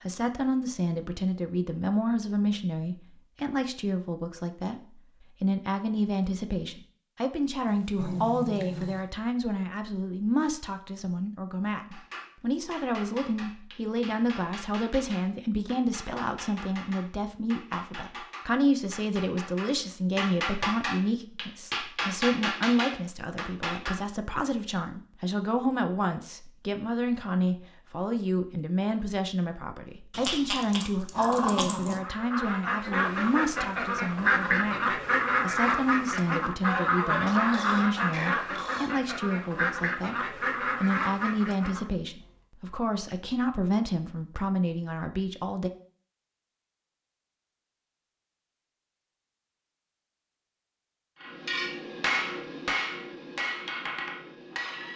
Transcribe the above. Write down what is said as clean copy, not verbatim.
has sat down on the sand and pretended to read the Memoirs of a Missionary, Aunt likes cheerful books like that, in an agony of anticipation. I've been chattering to her all day, for there are times when I absolutely must talk to someone or go mad. When he saw that I was looking, he laid down the glass, held up his hands, and began to spell out something in the deaf-mute alphabet. Connie used to say that it was delicious and gave me a piquant uniqueness, a certain unlikeness to other people that possessed a positive charm. I shall go home at once, get Mother and Connie, follow you, and demand possession of my property. I've been chattering to her all day, for there are times when I absolutely must talk to someone or go mad. I sat down on the sand and pretended to read the Memoirs of a Missionary. Aunt likes cheerful books like that, in an agony of anticipation. Of course, I cannot prevent him from promenading on our beach all day.